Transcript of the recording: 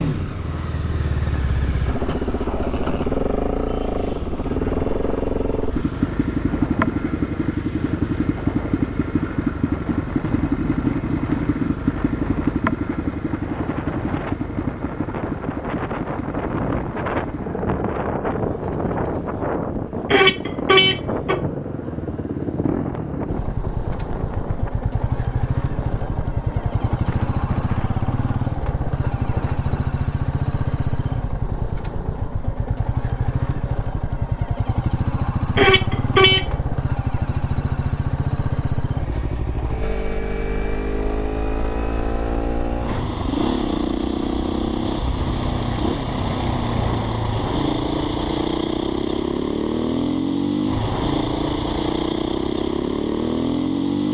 (no speech)